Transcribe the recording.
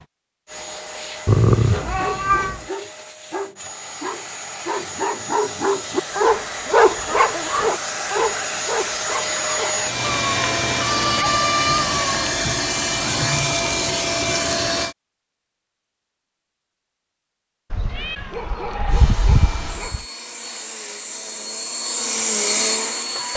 (no speech)